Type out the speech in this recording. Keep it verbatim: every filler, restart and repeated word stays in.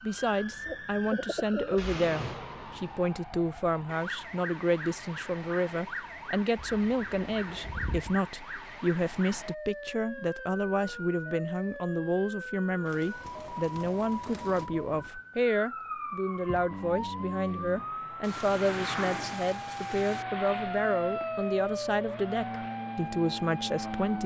Besides, I want to send over there," she pointed to a farmhouse not a great distance from the river, "and get some milk and eggs. If not, you have missed the picture that otherwise would have been hung on the walls of your memory that no one could rob you of." "Here!" boomed a loud voice behind her, and Father De Smet's head appeared above a barrel on the other side of the deck, into as much as twenty